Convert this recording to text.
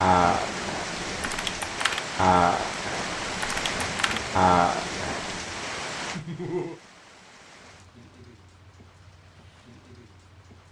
(no speech)